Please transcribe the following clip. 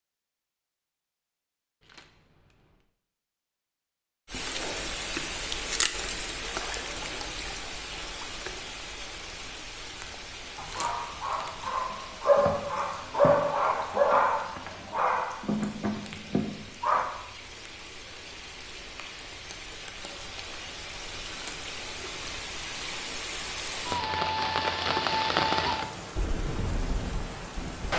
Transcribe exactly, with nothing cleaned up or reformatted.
(no speech)